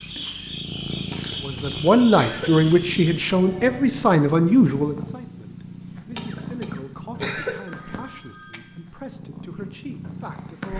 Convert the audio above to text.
There was that one night during which she had shown every sign of unusual excitement. Mrs. Cynical caught his hand passionately and pressed it to her cheek, back of her